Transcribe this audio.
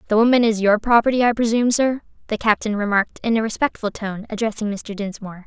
"The woman is your property, I presume, sir?" the captain remarked in a respectful tone, addressing Mr. Dinsmore.